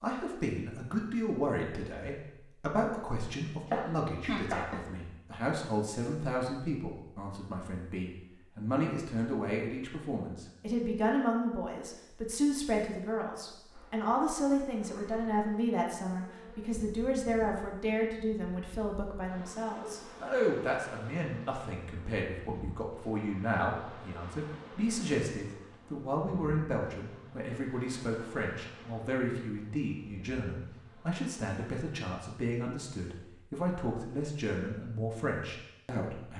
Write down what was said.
I have been a good deal worried today about the question of what luggage to take with me. The house holds 7,000 people, answered my friend B, and money is turned away at each performance. It had begun among the boys, but soon spread to the girls. And all the silly things that were done in Avonlea that summer, because the doers thereof were dared to do them, would fill a book by themselves. Oh, that's a mere nothing compared with what you've got before you now, he answered. B suggested that while we were in Belgium, where everybody spoke French, while very few indeed knew German, I should stand a better chance of being understood if I talked less German and more French.